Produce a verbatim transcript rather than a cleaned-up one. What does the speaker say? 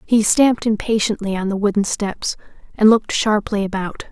He stamped impatiently on the wooden steps and looked sharply about.